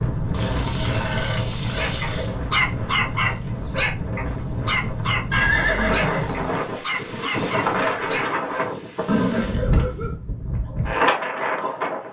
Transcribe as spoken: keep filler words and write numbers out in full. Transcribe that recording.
(no speech)